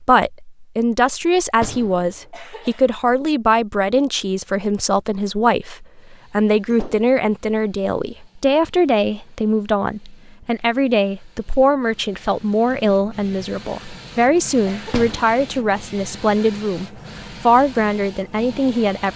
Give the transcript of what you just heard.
But, industrious as he was, he could hardly buy bread and cheese for himself and his wife, and they grew thinner and thinner daily. Day after day, they moved on, and every day, the poor merchant felt more ill and miserable. Very soon, he retired to rest in a splendid room, far grander than anything he had ever